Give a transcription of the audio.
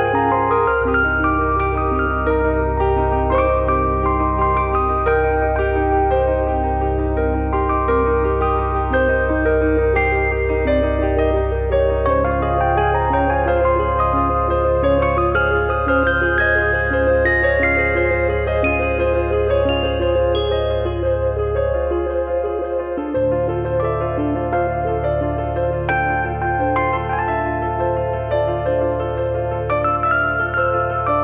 (no speech)